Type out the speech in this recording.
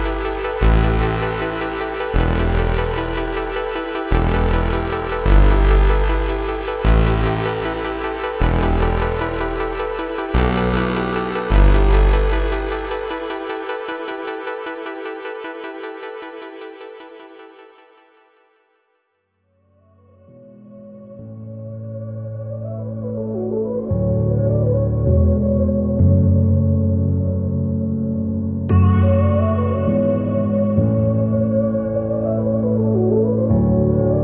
(no speech)